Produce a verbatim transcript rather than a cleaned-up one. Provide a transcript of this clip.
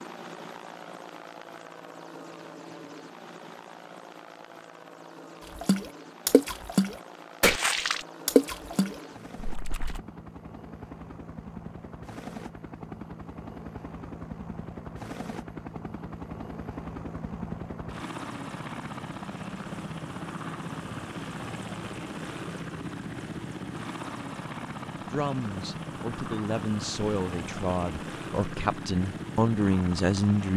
Drums, or to the leavened soil they trod, or captain, wanderings as in dreams.